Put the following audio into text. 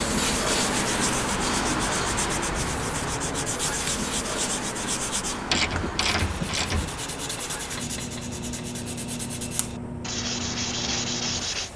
(no speech)